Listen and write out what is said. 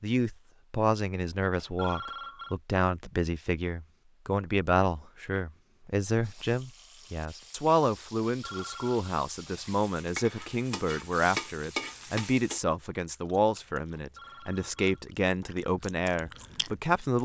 The youth, pausing in his nervous walk, looked down at the busy figure. "Going to be a battle, sure. Is there, Jim?" he asked. A swallow flew into the schoolhouse at this moment as if a kingbird were after it, and beat itself against the walls for a minute, and escaped again to the open air. But Captain